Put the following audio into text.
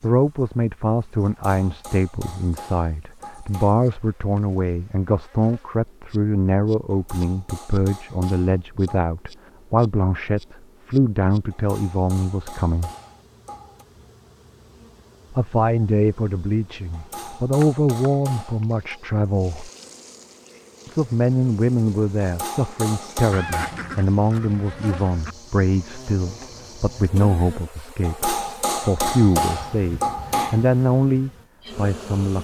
The rope was made fast to an iron staple inside. The bars were torn away, and Gaston crept through the narrow opening to perch on the ledge without, while Blanchette flew down to tell Yvonne he was coming. A fine day for the bleaching, but overwarm for much travel. Lots of men and women were there, suffering terribly, and among them was Yvonne, brave still, but with no hope of escape, for few were saved, and then only by some luck.